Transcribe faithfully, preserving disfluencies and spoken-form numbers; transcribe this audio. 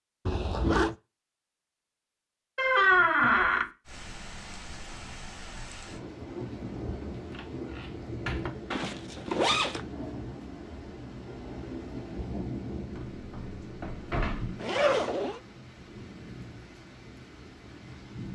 (no speech)